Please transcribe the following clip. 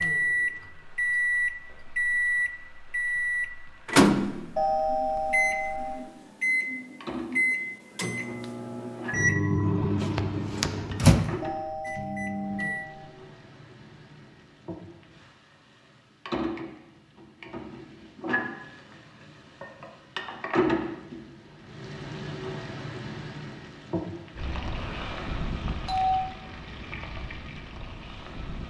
(no speech)